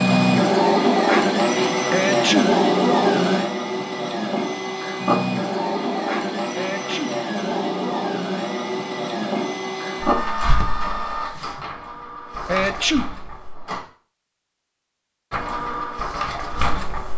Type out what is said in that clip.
Achoo!